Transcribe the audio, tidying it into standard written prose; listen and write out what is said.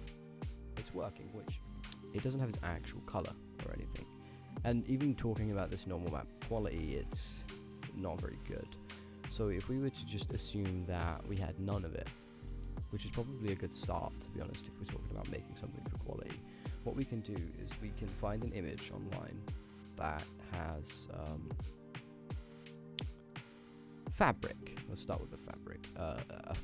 it's working, which it doesn't have its actual color or anything. And even talking about this normal map quality, it's not very good. So if we were to just assume that we had none of it, which is probably a good start, to be honest, if we're talking about making something for quality, what we can do is we can find an image online that has fabric. Let's start with the fabric. A